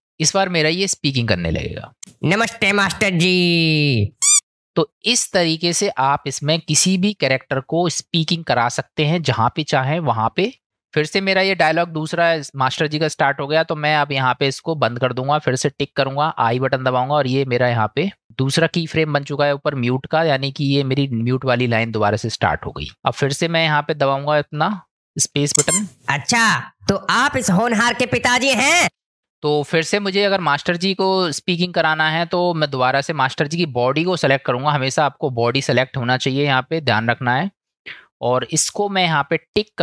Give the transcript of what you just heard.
इस बार मेरा ये स्पीकिंग करने लगेगा। नमस्ते मास्टर जी। तो इस तरीके से आप इसमें किसी भी कैरेक्टर को स्पीकिंग करा सकते हैं जहां पे चाहें वहां पे। फिर से मेरा ये डायलॉग दूसरा मास्टर जी का स्टार्ट हो गया, तो मैं अब यहाँ पे इसको बंद कर दूंगा, फिर से टिक करूंगा, आई बटन दबाऊंगा और ये मेरा यहाँ पे दूसरा की फ्रेम बन चुका है ऊपर म्यूट का, यानी कि ये मेरी म्यूट वाली लाइन दोबारा से स्टार्ट हो गई। अब फिर से मैं यहाँ पे दबाऊंगा अपना स्पेस बटन। अच्छा, तो आप इस होनहार के पिताजी हैं? तो फिर से मुझे अगर मास्टर जी को स्पीकिंग कराना है तो मैं दोबारा से मास्टर जी की बॉडी को सेलेक्ट करूंगा। हमेशा आपको बॉडी सेलेक्ट होना चाहिए, यहाँ पे ध्यान रखना है। और इसको मैं यहाँ पे टिक